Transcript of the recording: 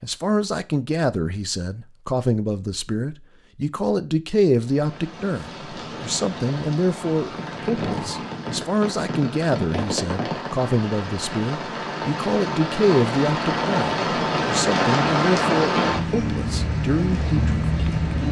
"As far as I can gather," he said, coughing above the spirit, "you call it decay of the optic nerve, or something, and therefore hopeless. As far as I can gather," he said, coughing above the spirit, "you call it decay of the optic nerve, or something, and therefore hopeless during heat